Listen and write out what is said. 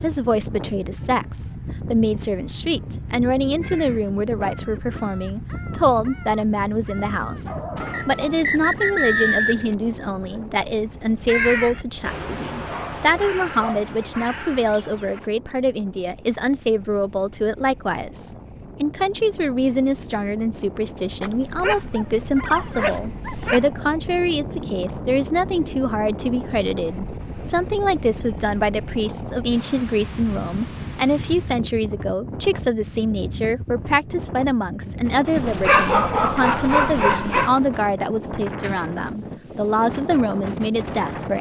His voice betrayed his sex. The maidservant shrieked, and running into the room where the rites were performing, told that a man was in the house. But it is not the religion of the Hindus only that is unfavorable to chastity. That of Muhammad, which now prevails over a great part of India, is unfavorable to it likewise. In countries where reason is stronger than superstition, we almost think this impossible. Where the contrary is the case, there is nothing too hard to be credited. Something like this was done by the priests of ancient Greece and Rome, and a few centuries ago, tricks of the same nature were practiced by the monks and other libertines upon some of the vision of all the guard that was placed around them. The laws of the Romans made it death for